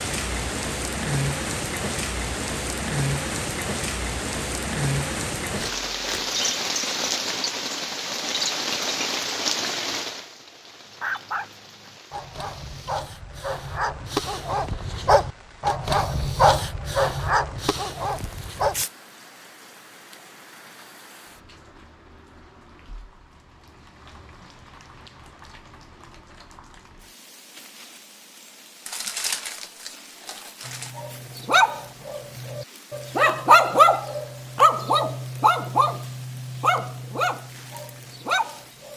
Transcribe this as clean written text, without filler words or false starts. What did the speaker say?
(no speech)